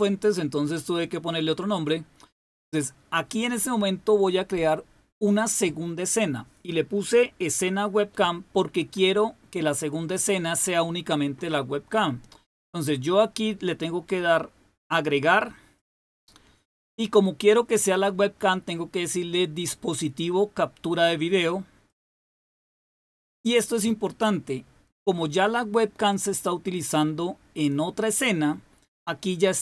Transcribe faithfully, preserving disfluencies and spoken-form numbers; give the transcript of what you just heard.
fuentes, entonces tuve que ponerle otro nombre. Entonces aquí en este momento voy a crear una segunda escena y le puse escena webcam porque quiero que la segunda escena sea únicamente la webcam. Entonces yo aquí le tengo que dar agregar y como quiero que sea la webcam tengo que decirle dispositivo captura de video. Y esto es importante, como ya la webcam se está utilizando en otra escena, aquí ya